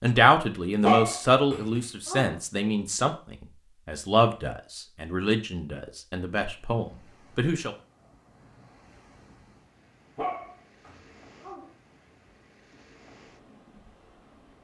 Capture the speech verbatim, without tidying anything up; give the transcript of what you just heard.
Undoubtedly, in the most subtle, elusive sense, they mean something, as love does, and religion does, and the best poem. But who shall...